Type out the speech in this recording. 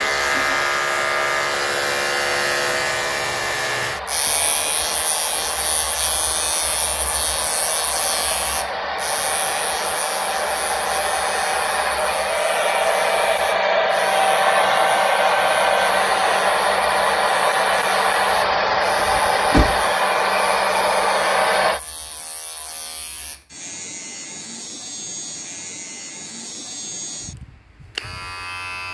(no speech)